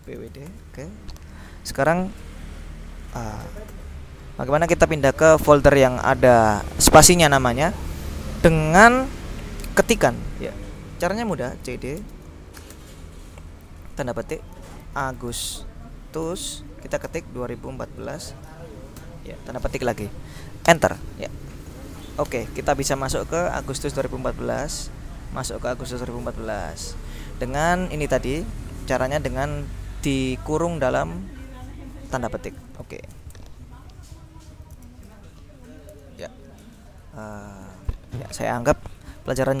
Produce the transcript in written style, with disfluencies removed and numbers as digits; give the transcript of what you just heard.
PWD. Oke. Sekarang bagaimana kita pindah ke folder yang ada spasinya namanya dengan ketikan ya. Caranya mudah, cd tanda petik Agustus, kita ketik 2014 ya, tanda petik lagi, enter ya. Oke, kita bisa masuk ke Agustus 2014, masuk ke Agustus 2014 dengan ini tadi. Caranya dengan dikurung dalam tanda petik. Oke ya, ya saya anggap pelajaran